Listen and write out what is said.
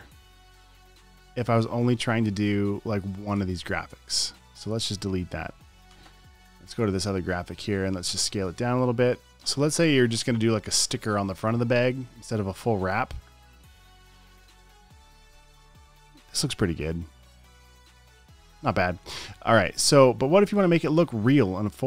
if I was only trying to do like one of these graphics. So let's just delete that. Let's go to this other graphic here and let's just scale it down a little bit. So let's say you're just going to do like a sticker on the front of the bag instead of a full wrap. This looks pretty good. Not bad. All right. So, but what if you want to make it look real and full?